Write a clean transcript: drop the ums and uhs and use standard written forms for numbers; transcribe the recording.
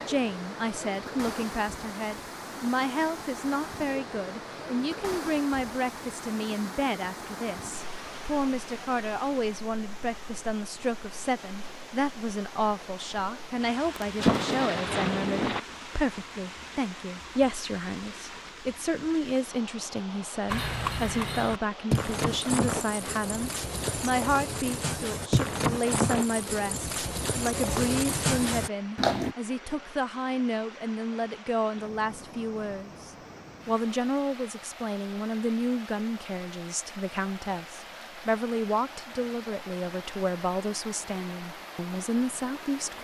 "Jane," I said, looking past her head, "my health is not very good, and you can bring my breakfast to me in bed after this. Poor Mr. Carter always wanted breakfast on the stroke of 7. That was an awful shock, and I hope I didn't show it," I murmured. "Perfectly, thank you." "Yes, Your Highness. It certainly is interesting," he said, as he fell back into position beside Haddam. My heart beat so it shook the lace on my breast, like a breeze from heaven, as he took the high note and then let it go on the last few words. While the general was explaining one of the new gun carriages to the Countess, Beverly walked deliberately over to where Baldus was standing and was in the southeast